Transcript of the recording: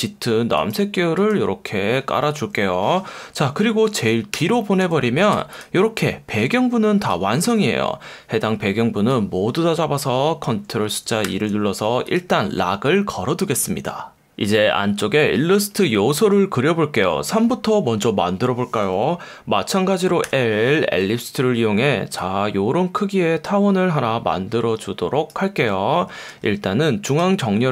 짙은 남색 계열을 이렇게 깔아줄게요. 자, 그리고 제일 뒤로 보내버리면 이렇게 배경부는 다 완성이에요. 해당 배경부는 모두 다 잡아서 컨트롤 숫자 2를 눌러서 일단 락을 걸어두겠습니다. 이제 안쪽에 일러스트 요소를 그려볼게요. 3부터 먼저 만들어 볼까요? 마찬가지로 엘립스 툴을 이용해 자, 요런 크기의 타원을 하나 만들어 주도록 할게요. 일단은 중앙 정렬